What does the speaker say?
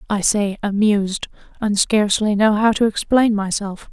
I say, amused, and scarcely know how to explain myself.